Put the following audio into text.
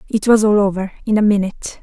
It was all over in a minute.